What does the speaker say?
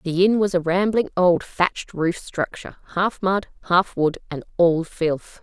The inn was a rambling old thatched roof structure, half mud, half wood, and all filth.